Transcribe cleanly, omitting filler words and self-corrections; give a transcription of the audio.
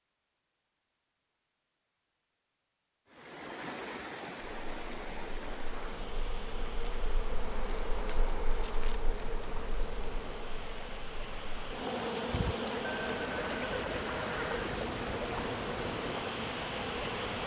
(no speech)